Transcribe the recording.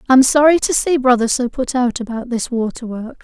I'm sorry to see Brother so put out about this waterwork.